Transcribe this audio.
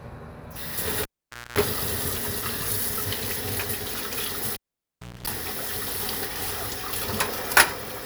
(no speech)